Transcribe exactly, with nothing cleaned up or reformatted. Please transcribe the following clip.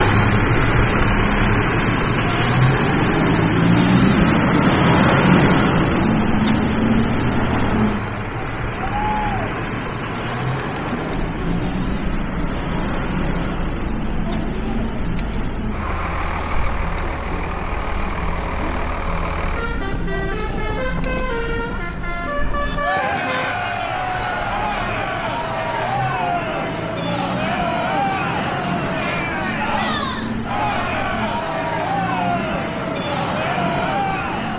(no speech)